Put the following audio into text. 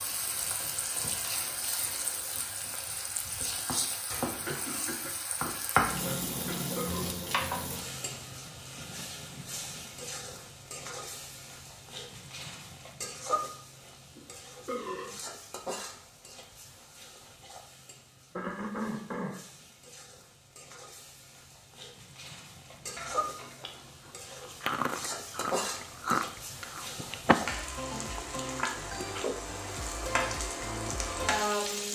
(no speech)